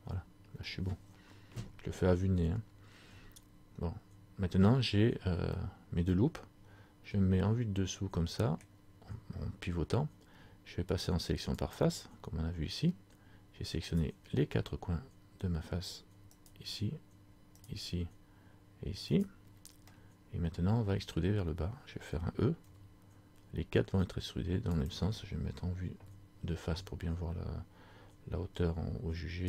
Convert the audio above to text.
Voilà, là je suis bon. Je le fais à vue de nez. Hein. Bon, maintenant j'ai mes deux loupes. Je me mets en vue de dessous comme ça, en pivotant. Je vais passer en sélection par face, comme on a vu ici. J'ai sélectionné les 4 coins de ma face, ici, ici et ici. Et maintenant on va extruder vers le bas. Je vais faire un E. Les 4 vont être extrudés dans le même sens. Je vais me mettre en vue de face pour bien voir la hauteur au jugé